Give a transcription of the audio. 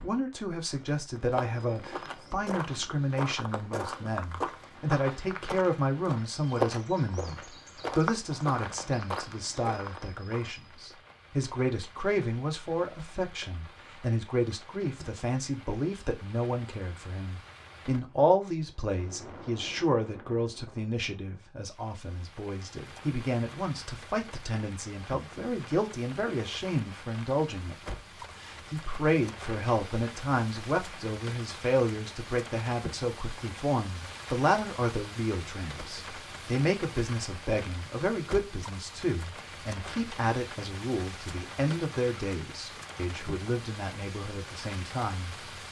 One or two have suggested that I have a finer discrimination than most men, and that I take care of my room somewhat as a woman would, though this does not extend to the style of decorations. His greatest craving was for affection, and his greatest grief the fancied belief that no one cared for him. In all these plays, he is sure that girls took the initiative as often as boys did. He began at once to fight the tendency and felt very guilty and very ashamed for indulging it. He prayed for help and at times wept over his failures to break the habit so quickly formed. The latter are the real tramps. They make a business of begging, a very good business too, and keep at it as a rule to the end of their days. Who had lived in that neighborhood at the same time